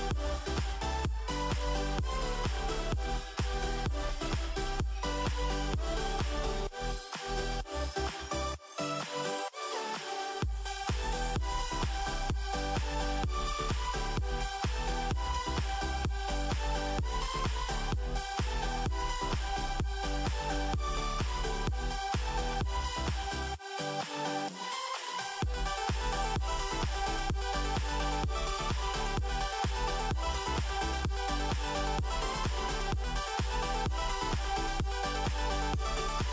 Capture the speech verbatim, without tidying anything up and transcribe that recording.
(no speech)